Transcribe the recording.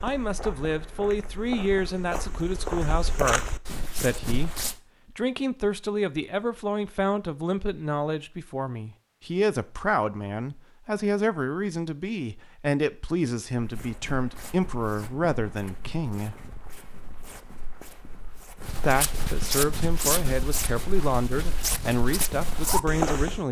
"I must have lived fully 3 years in that secluded schoolhouse hearth," said he, drinking thirstily of the ever-flowing fount of limpid knowledge before me. "He is a proud man, as he has every reason to be, and it pleases him to be termed emperor rather than king." That served him for a head was carefully laundered and restuffed with the brains originally